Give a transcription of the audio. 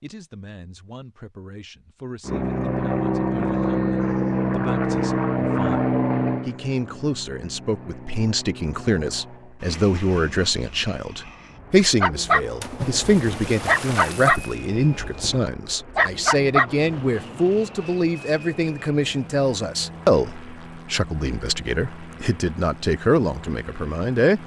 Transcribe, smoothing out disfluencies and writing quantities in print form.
It is the man's one preparation for receiving the power to overcome the baptism of fire. He came closer and spoke with painstaking clearness, as though he were addressing a child. Facing Miss Vale, his fingers began to fly rapidly in intricate signs. I say it again, we're fools to believe everything the Commission tells us. Well, chuckled the investigator, it did not take her long to make up her mind, eh?